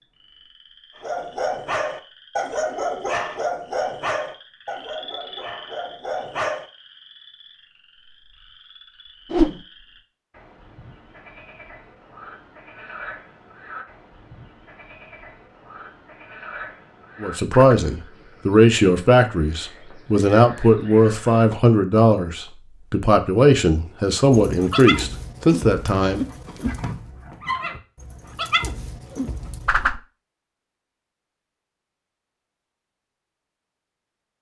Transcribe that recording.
What's surprising, the ratio of factories with an output worth $500 to population has somewhat increased since that time.